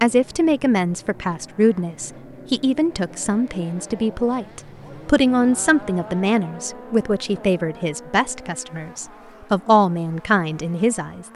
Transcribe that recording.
As if to make amends for past rudeness, he even took some pains to be polite, putting on something of the manners with which he favored his best customers, of all mankind in his eyes